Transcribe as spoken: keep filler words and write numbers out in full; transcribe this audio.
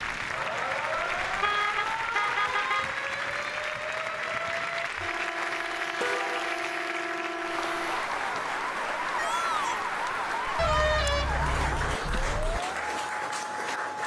(no speech)